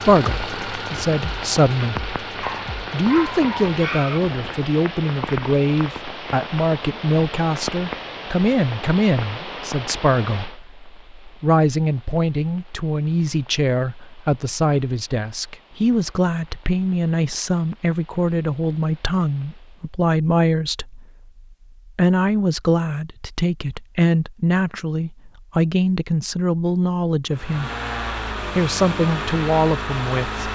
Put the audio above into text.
"Fargo," he said suddenly, "do you think you'll get that order for the opening of the grave at Market Milcaster?" Come in," said Spargo, rising and pointing to an easy chair at the side of his desk. "He was glad to pay me a nice sum every quarter to hold my tongue," replied Myers, "and I was glad to take it, and, naturally, I gained a considerable knowledge of him. Here's something to wallop him with."